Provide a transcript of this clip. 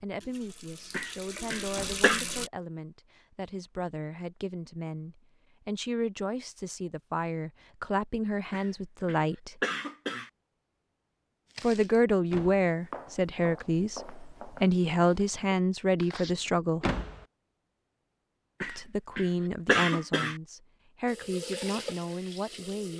And Epimetheus showed Pandora the wonderful element that his brother had given to men, and she rejoiced to see the fire, clapping her hands with delight. "For the girdle you wear," said Heracles, and he held his hands ready for the struggle. The queen of the Amazons, Heracles did not know in what way